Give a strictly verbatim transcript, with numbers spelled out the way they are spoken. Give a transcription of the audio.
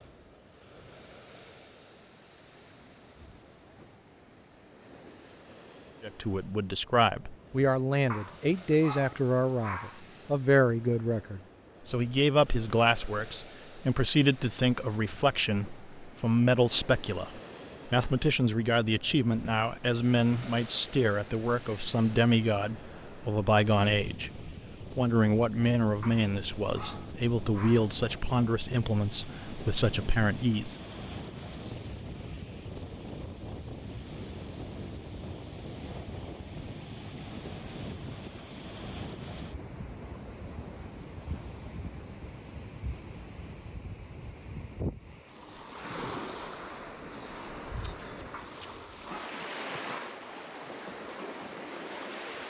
To it would describe. We are landed eight days after our arrival. A very good record. So he gave up his glassworks and proceeded to think of reflection from metal specula. Mathematicians regard the achievement now as men might stare at the work of some demigod of a bygone age, wondering what manner of man this was, able to wield such ponderous implements with such apparent ease.